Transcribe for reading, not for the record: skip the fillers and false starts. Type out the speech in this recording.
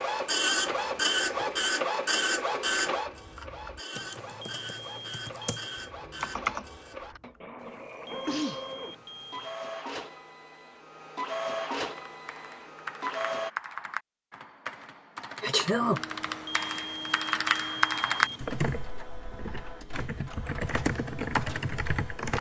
Chill.